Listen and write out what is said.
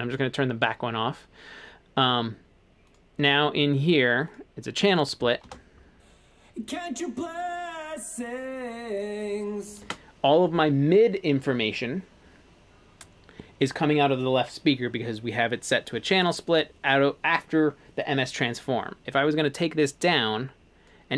I'm just going to turn the back one off. Now in here, it's a channel split. Count your blessings. All of my mid information is coming out of the left speaker because we have it set to a channel split after the MS Transform. If I was going to take this down